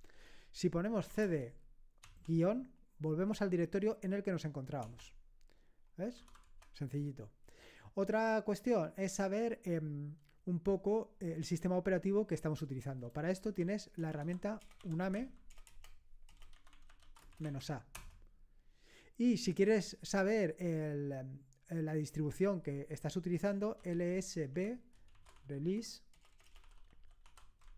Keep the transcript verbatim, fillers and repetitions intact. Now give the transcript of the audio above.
Si ponemos cd guión, volvemos al directorio en el que nos encontrábamos. ¿Ves? Sencillito. Otra cuestión es saber eh, un poco eh, el sistema operativo que estamos utilizando. Para esto tienes la herramienta uname -a. Y si quieres saber el, la distribución que estás utilizando, lsb release